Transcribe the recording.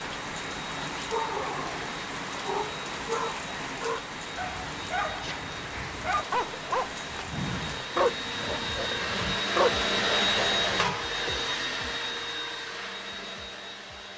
(no speech)